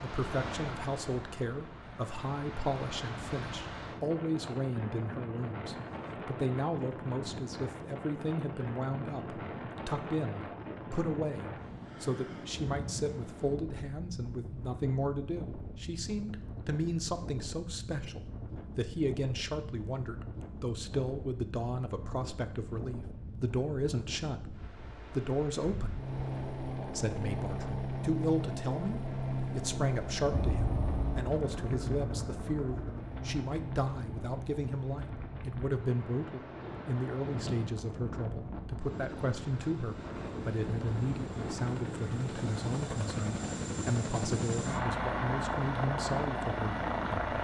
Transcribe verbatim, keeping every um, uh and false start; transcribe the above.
The perfection of household care, of high polish and finish, always reigned in her rooms, but they now looked most as if everything had been wound up, tucked in, put away, so that she might sit with folded hands and with nothing more to do. She seemed to mean something so special that he again sharply wondered, though still with the dawn of a prospect of relief. The door isn't shut. The door's open, said May Bartram. Too ill to tell me? It sprang up sharp to him, and almost to his lips the fear that she might die without giving him light. It would have been brutal, in the early stages of her trouble, to put that question to her, but it had immediately sounded for him to his own concern, and the possibility was what most made him sorry for her.